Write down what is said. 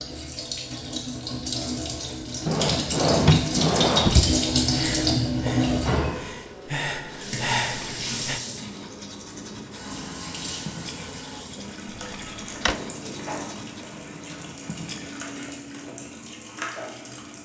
(no speech)